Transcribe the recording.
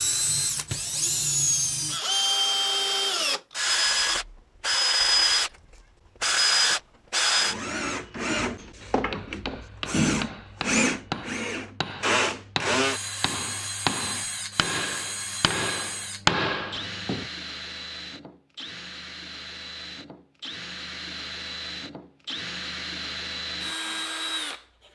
(no speech)